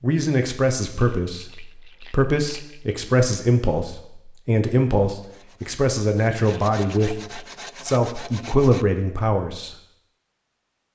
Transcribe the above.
Reason expresses purpose, purpose expresses impulse, and impulse expresses a natural body with self-equilibrating powers.